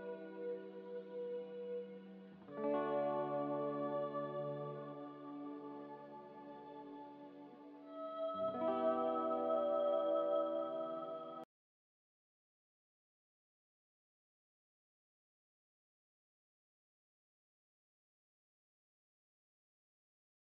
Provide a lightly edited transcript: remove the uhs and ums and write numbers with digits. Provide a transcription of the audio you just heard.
(no speech)